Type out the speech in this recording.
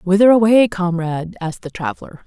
"Whither away, comrade?" asked the traveler.